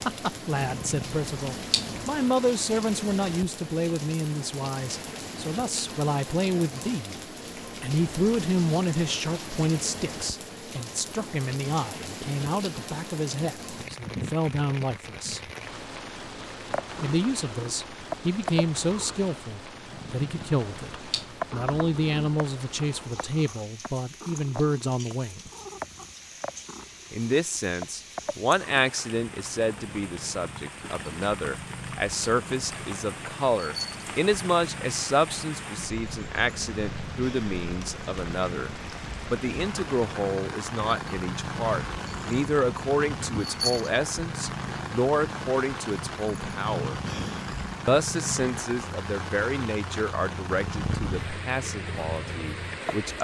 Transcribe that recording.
Lad, said Percival, my mother's servants were not used to play with me in this wise, so thus will I play with thee. And he threw at him one of his sharp-pointed sticks, and it struck him in the eye and came out at the back of his head, so that he fell down lifeless. In the use of this, he became so skillful that he could kill with it, not only the animals of the chase for the table, but even birds on the wing. In this sense, one accident is said to be the subject of another, as surface is of color, inasmuch as substance receives an accident through the means of another. But the integral whole is not in each part, neither according to its whole essence, nor according to its whole power. Thus the senses of their very nature are directed to the passive quality, which